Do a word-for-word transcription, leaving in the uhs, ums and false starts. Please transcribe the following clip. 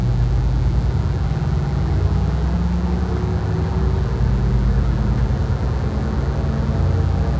(no speech)